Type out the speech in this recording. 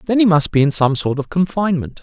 then he must be in some sort of confinement.